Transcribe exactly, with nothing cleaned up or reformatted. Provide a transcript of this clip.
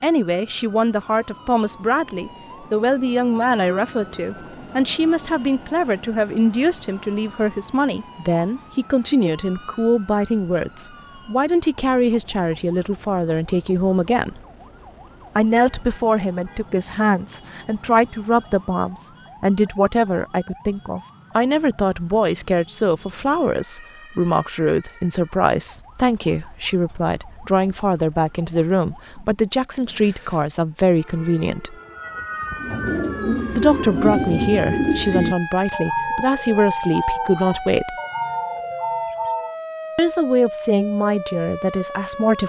Anyway, she won the heart of Thomas Bradley, the wealthy young man I referred to, and she must have been clever to have induced him to leave her his money." Then he continued in cool, biting words, "Why don't he carry his charity a little farther and take you home again?" I knelt before him and took his hands and tried to rub the palms, and did whatever I could think of. "I never thought boys cared so for flowers," remarked Ruth in surprise. "Thank you," she replied, drawing farther back into the room, "but the Jackson Street cars are very convenient." "The doctor brought me here," she went on brightly, "but as you were asleep, he could not wait. There is a way of saying 'my dear' that is as mortifying